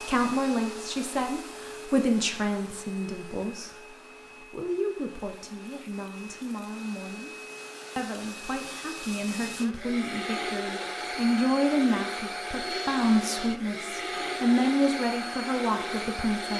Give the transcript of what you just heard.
Count more links, she said, with entrancing dimples. Will you report to me at 9 tomorrow morning? Evelyn, quite happy in her complete victory, enjoyed a nap with profound sweetness, and then was ready for her walk with the princess.